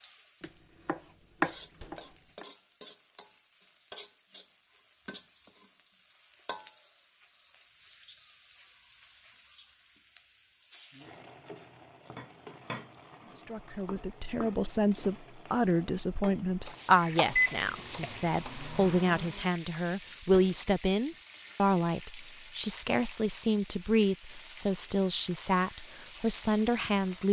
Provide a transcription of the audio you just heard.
Struck her with a terrible sense of utter disappointment. "Ah, yes, now," he said, holding out his hand to her. "Will you step in?" Starlight. She scarcely seemed to breathe, so still she sat, her slender hands